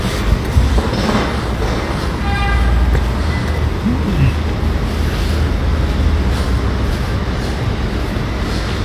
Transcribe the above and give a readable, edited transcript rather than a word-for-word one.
(no speech)